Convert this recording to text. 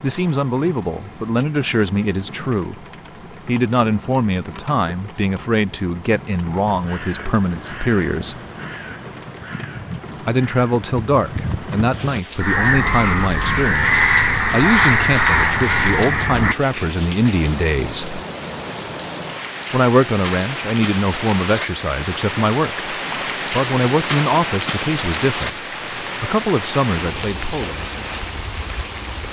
This seems unbelievable, but Leonard assures me it is true. He did not inform me at the time, being afraid to get in wrong with his permanent superiors. I then traveled till dark, and that night, for the only time in my experience, I used encampment to trick the old-time trappers in the Indian days. When I worked on a ranch, I needed no form of exercise except my work. But when I worked in an office, the case was different. A couple of summers I played polo.